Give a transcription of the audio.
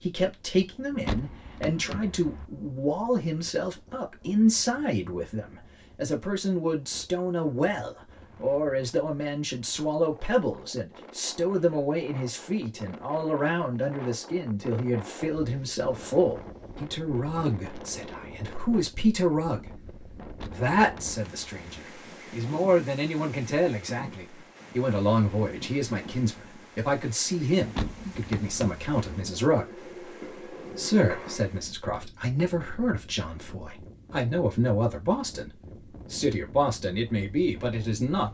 he kept taking them in and tried to wall himself up inside with them, as a person would stone a well, or as though a man should swallow pebbles and stow them away in his feet and all around under the skin till he had filled himself full. "Peter Rugg," said I, "and who is Peter Rugg?" "That," said the stranger, "is more than anyone can tell exactly. He went a long voyage. He is my kinsman. If I could see him, he could give me some account of Mrs. Rugg." "Sir," said Mrs. Croft, "I never heard of John Foy. I know of no other Boston." "City of Boston, it may be, but it is not